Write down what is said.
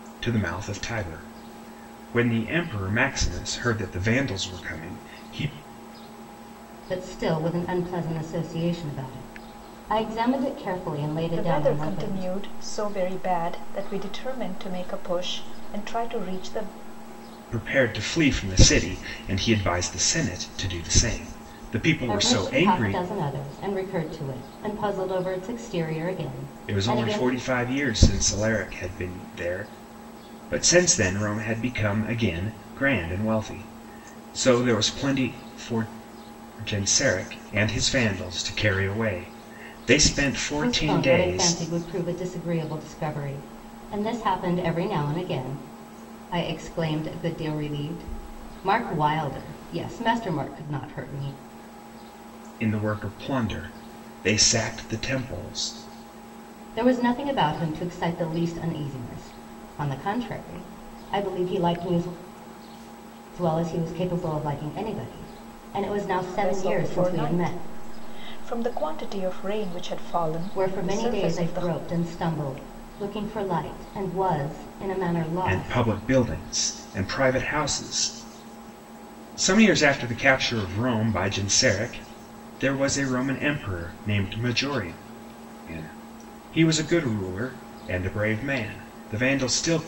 to the mouth of Tiber. When the Emperor Maximus heard that the Vandals were coming, but still with an unpleasant association about it. I examined it carefully and laid it down on my plate. The weather continued so very bad that we determined to make a push and try to reach the... Prepared to flee from the city, and he advised the Senate to do the same. The people were so angry... I pushed half a dozen others and recurred to it, and puzzled over its exterior again. It was only 45 years since Alaric had been there, but since then Rome had become, again, grand and wealthy. So there was plenty for Genseric and his Vandals to carry away. They spent 14 days... This I fancied would prove a disagreeable discovery, and this happened every now and again. I exclaimed, a good deal relieved. Mark Wilder. Yes, Master Mark could not hurt me. In the work of plunder, they sacked the temples. There was nothing about him to excite the least uneasiness. On the contrary, I believe he liked me as well as he was capable of liking anybody, and it was now 7 years since we had met. From the quantity of rain which had fallen, where for many days I groped and stumbled, looking for light, and was, in a manner, lost. And public buildings, and private houses. Some years after the capture of Rome by Genseric, there was a Roman emperor named Majorian. He was a good ruler and a brave man. The Vandals still